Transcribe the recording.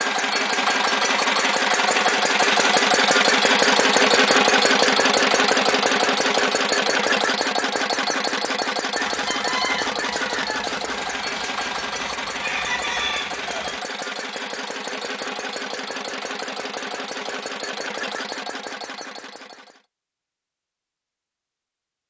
(no speech)